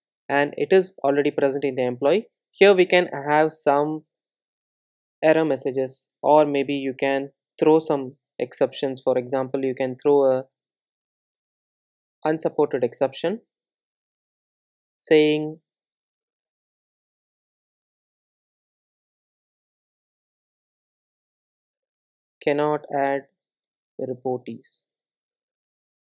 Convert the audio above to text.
and it is already present in the employee. Here we can have some error messages, or maybe you can throw some exceptions. For example, you can throw a unsupported exception saying cannot add the reportees.